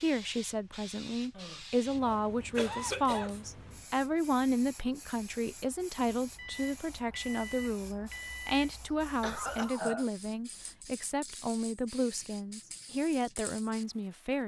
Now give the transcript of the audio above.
Here, she said presently, is a law which reads as follows. Everyone in the Pink Country is entitled to the protection of the ruler and to a house and a good living, except only the Blueskins. Here yet that reminds me of fairies.